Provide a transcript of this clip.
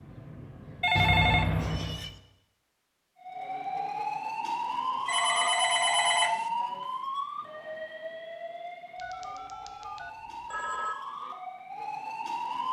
(no speech)